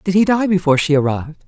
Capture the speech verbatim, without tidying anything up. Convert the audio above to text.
Did he die before she arrived?